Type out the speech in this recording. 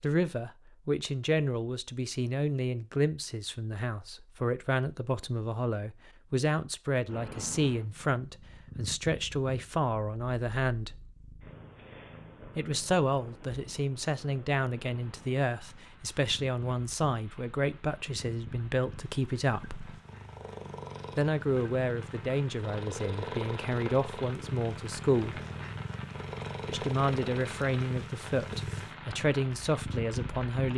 The river, which in general was to be seen only in glimpses from the house, for it ran at the bottom of a hollow, was outspread like a sea in front, and stretched away far on either hand. It was so old that it seemed settling down again into the earth, especially on one side, where great buttresses had been built to keep it up. Then I grew aware of the danger I was in of being carried off once more to school, which demanded a refraining of the foot, a treading softly as upon holy